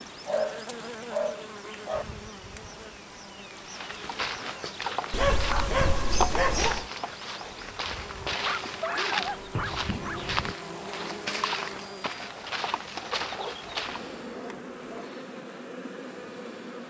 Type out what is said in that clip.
(no speech)